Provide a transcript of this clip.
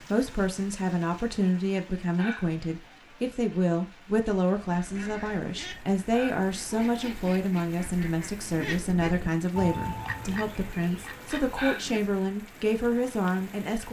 Most persons have an opportunity of becoming acquainted, if they will, with the lower classes of Irish, as they are so much employed among us in domestic service and other kinds of labor, to help the prince. So the court chamberlain gave her his arm and escorted